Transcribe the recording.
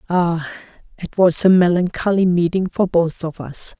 It was a melancholy meeting for both of us.